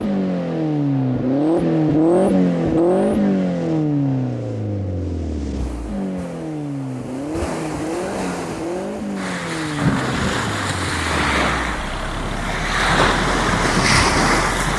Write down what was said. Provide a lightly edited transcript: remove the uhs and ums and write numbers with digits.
(no speech)